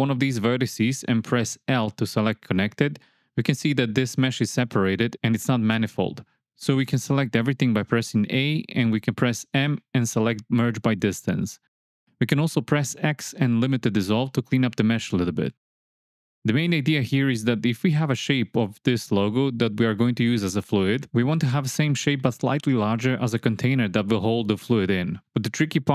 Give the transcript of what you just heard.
one of these vertices and press L to select connected, we can see that this mesh is separated and it's not manifold. So we can select everything by pressing A, and we can press M and select merge by distance. We can also press X and limit the dissolve to clean up the mesh a little bit. The main idea here is that if we have a shape of this logo that we are going to use as a fluid, we want to have the same shape but slightly larger as a container that will hold the fluid in. But the tricky part